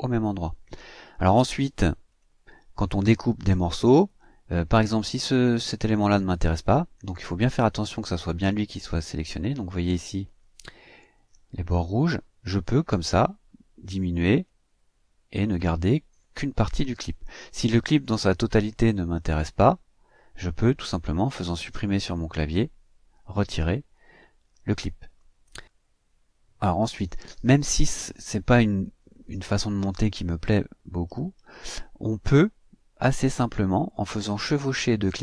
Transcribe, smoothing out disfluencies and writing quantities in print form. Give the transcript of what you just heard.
au même endroit. Alors ensuite, quand on découpe des morceaux, par exemple si cet élément-là ne m'intéresse pas, donc il faut bien faire attention que ça soit bien lui qui soit sélectionné. Donc vous voyez ici les bords rouges, je peux comme ça diminuer et ne garder qu'une partie du clip. Si le clip dans sa totalité ne m'intéresse pas, je peux tout simplement, en faisant supprimer sur mon clavier, retirer le clip. Alors ensuite, même si c'est pas une façon de monter qui me plaît beaucoup, on peut assez simplement, en faisant chevaucher deux clips,